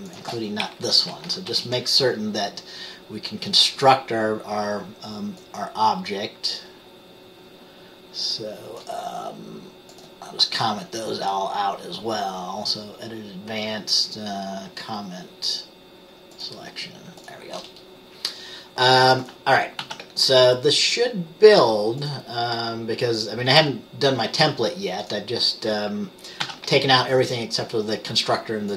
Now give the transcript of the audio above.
including not this one. So just make certain that we can construct our object. So I'll just comment those all out as well. So edit advanced, comment selection. There we go. Alright, so this should build, because, I mean, I haven't done my template yet. I've just taken out everything except for the constructor and the